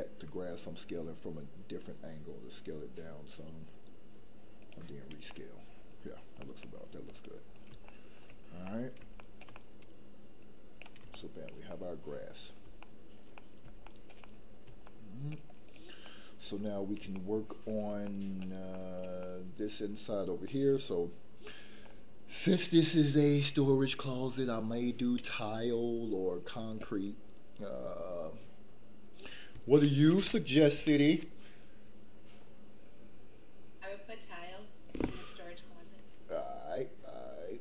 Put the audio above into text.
to grasp, I'm scaling from a different angle to scale it down some, and then rescale. Yeah, that looks good. All right. So bam, we have our grass. So now we can work on this inside over here. So since this is a storage closet, I may do tile or concrete. What do you suggest, City? I would put tiles in the storage closet. Alright.